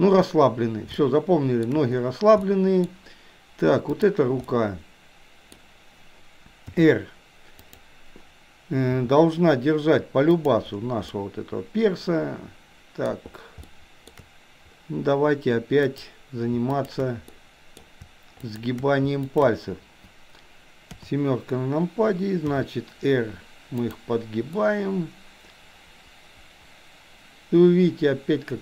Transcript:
Ну, расслабленные. Все, запомнили, ноги расслабленные. Так, вот эта рука R должна держать по любасу нашего вот этого перса. Так, давайте опять заниматься сгибанием пальцев. Семерка на нампаде, значит R мы их подгибаем. И вы видите опять, как